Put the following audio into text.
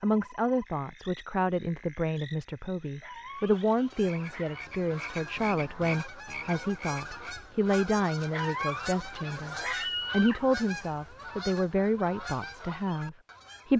Amongst other thoughts which crowded into the brain of Mr. Povey were the warm feelings he had experienced toward Charlotte when, as he thought, he lay dying in Enrico's death chamber, and he told himself that they were very right thoughts to have. He